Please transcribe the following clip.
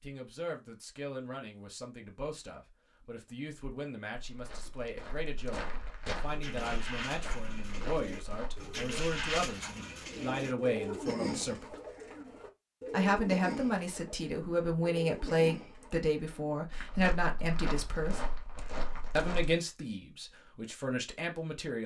King observed that skill in running was something to boast of, but if the youth would win the match, he must display a great agility. Finding that I was no match for him in the warrior's art, I resorted to others and glided away in the form of a serpent. I happened to have the money, said Tito, who had been winning at play the day before and had not emptied his purse. 7 against Thebes, which furnished ample material